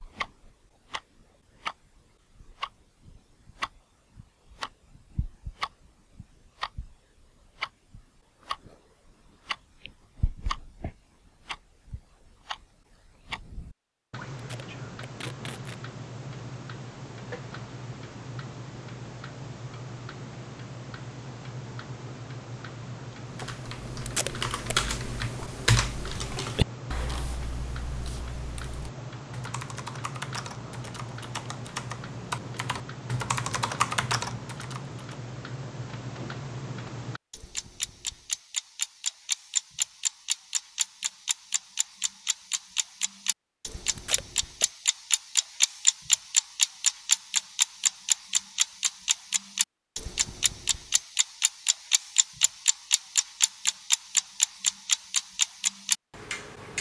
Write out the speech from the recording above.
(no speech)